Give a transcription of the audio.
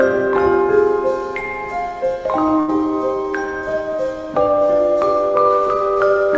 (no speech)